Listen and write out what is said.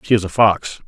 He is a fox.